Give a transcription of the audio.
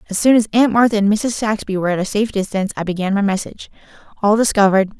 As soon as Aunt Martha and Mrs. Saxby were at a safe distance, I began my message. All discovered,